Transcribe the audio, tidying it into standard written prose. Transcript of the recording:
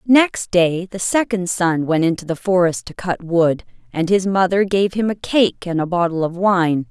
Next day, the second son went into the forest to cut wood, and his mother gave him a cake and a bottle of wine.